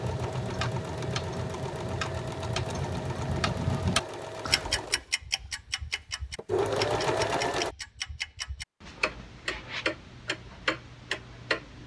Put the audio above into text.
(no speech)